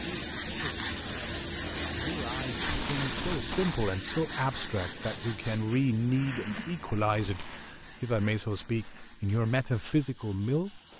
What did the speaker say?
So simple and so abstract that you can really knead and equalize it, if I may so speak, in your metaphysical mill